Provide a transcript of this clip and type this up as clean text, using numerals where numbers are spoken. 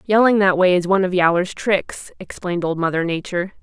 Yelling that way is one of Yowler's tricks, explained Old Mother Nature.